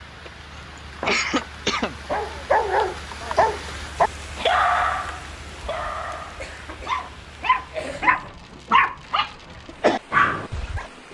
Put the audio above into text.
(no speech)